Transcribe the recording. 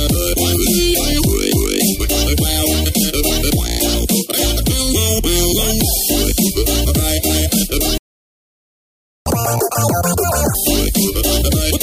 (no speech)